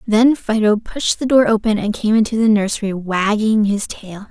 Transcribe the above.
Then Fido pushed the door open and came into the nursery, wagging his tail.